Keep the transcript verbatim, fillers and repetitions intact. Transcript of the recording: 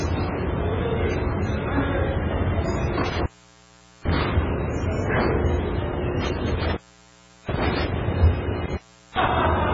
(no speech)